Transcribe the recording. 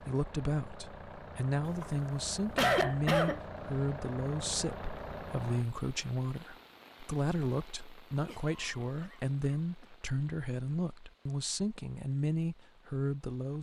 He looked about, and now the thing was sinking, and Minnie heard the low sip of the encroaching water. The latter looked, not quite sure, and then turned her head and looked. It was sinking, and Minnie heard the low